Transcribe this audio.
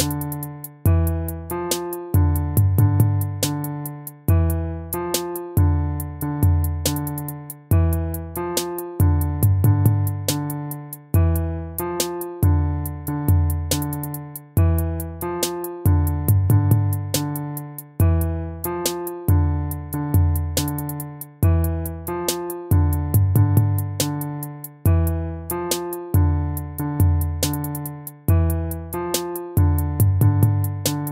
(no speech)